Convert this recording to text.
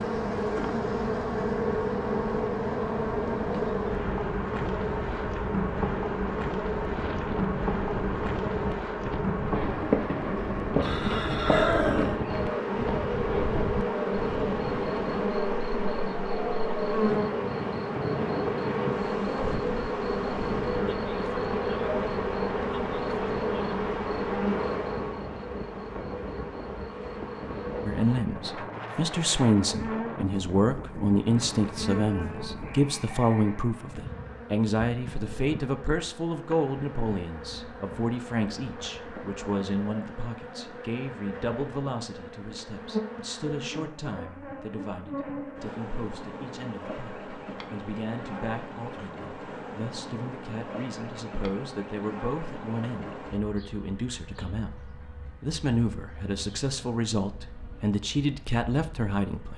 Mr. Swainson, in his work on the instincts of animals, gives the following proof of it. Anxiety for the fate of a purse full of gold Napoleons, of 40 francs each, which was in one of the pockets, gave redoubled velocity to his steps. It stood a short time, they divided, taking post at each end of the path, and began to back alternately, thus giving the cat reason to suppose that they were both at one end, in order to induce her to come out. This maneuver had a successful result, and the cheated cat left her hiding place.